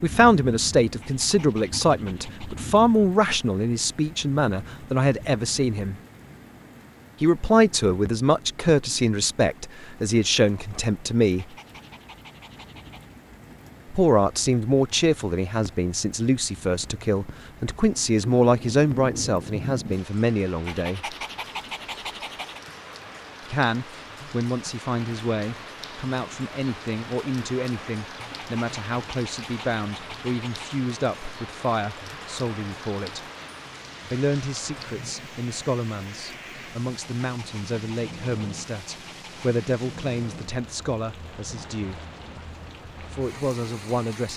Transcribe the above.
We found him in a state of considerable excitement, but far more rational in his speech and manner than I had ever seen him. He replied to her with as much courtesy and respect as he had shown contempt to me. Poor Art seemed more cheerful than he has been since Lucy first took ill, and Quincy is more like his own bright self than he has been for many a long day. Can, when once he finds his way, come out from anything or into anything, no matter how close it be bound, or even fused up with fire, solely we call it. They learned his secrets in the Scholarmans, amongst the mountains over Lake Hermannstadt, where the devil claims the 10th scholar as his due. For it was as of one addressing